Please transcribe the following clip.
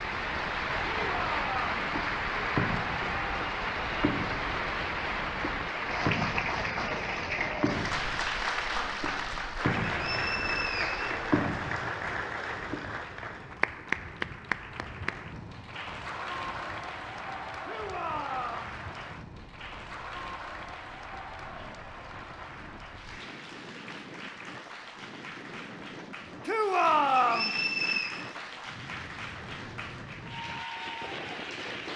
(no speech)